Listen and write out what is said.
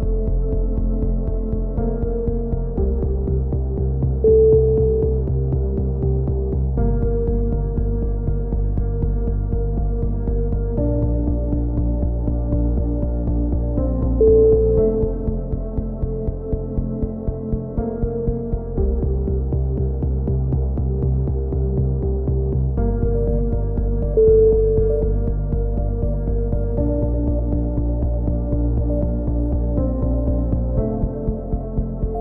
(no speech)